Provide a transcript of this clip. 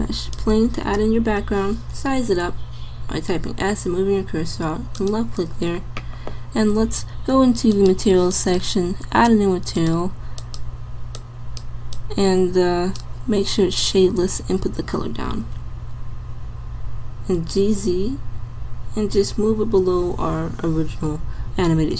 Plane to add in your background, size it up by typing S and moving your cursor out, and left click there. And let's go into the materials section, add a new material, and make sure it's shadeless and put the color down. And GZ, and just move it below our original animated